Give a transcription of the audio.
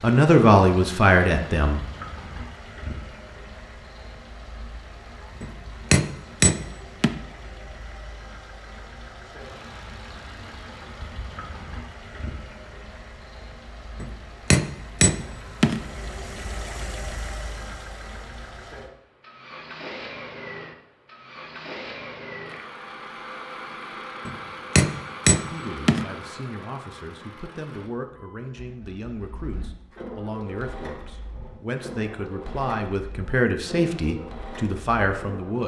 Another volley was fired at them. Senior officers who put them to work arranging the young recruits along the earthworks, whence they could reply with comparative safety to the fire from the wood.